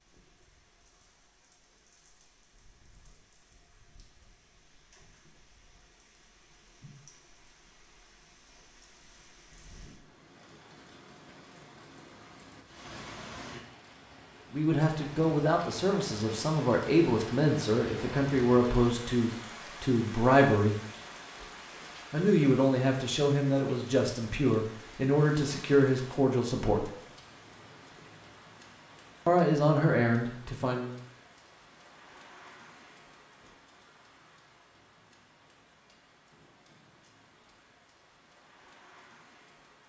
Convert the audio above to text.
We would have to go without the services of some of our ablest men, sir, if the country were opposed to bribery. I knew you would only have to show him that it was just and pure, in order to secure his cordial support. Clara is on her errand to find...